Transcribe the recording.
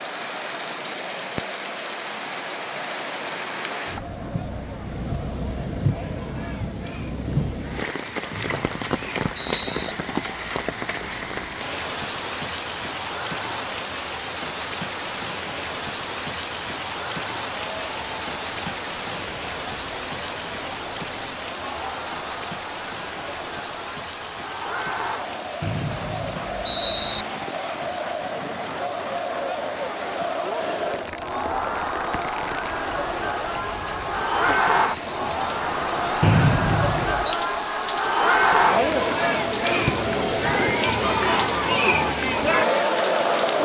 (no speech)